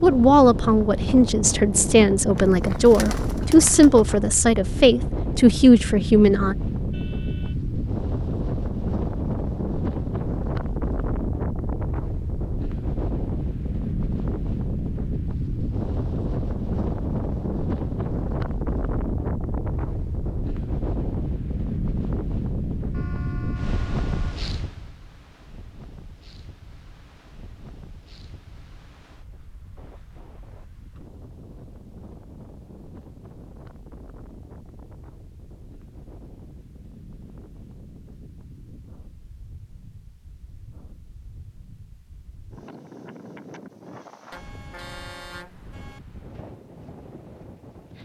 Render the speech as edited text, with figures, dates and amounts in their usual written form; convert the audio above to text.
What wall upon what hinges turned stands open like a door, too simple for the sight of faith, too huge for human eye.